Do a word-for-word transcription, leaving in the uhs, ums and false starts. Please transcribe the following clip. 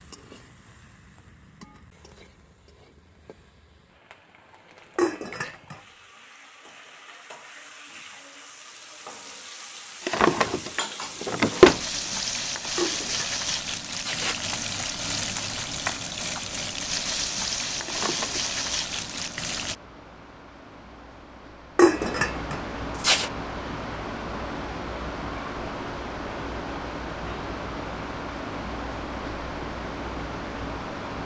(no speech)